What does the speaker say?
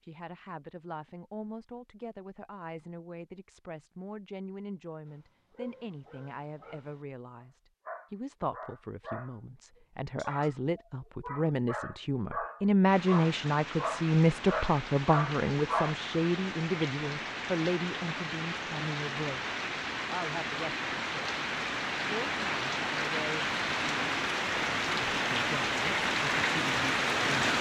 She had a habit of laughing almost altogether with her eyes in a way that expressed more genuine enjoyment than anything I have ever realized. He was thoughtful for a few moments, and her eyes lit up with reminiscent humor. In imagination I could see Mr. Potter bartering with some shady individual for Lady Enterdean's coming away. I'll have the rest of the story.